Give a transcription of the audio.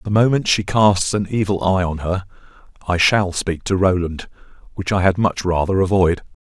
The moment she casts an evil eye on her, I shall speak to Roland, which I had much rather avoid.